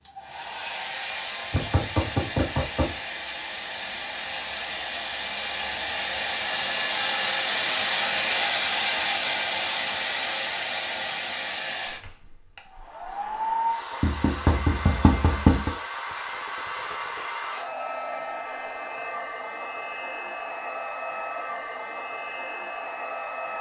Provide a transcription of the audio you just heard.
(no speech)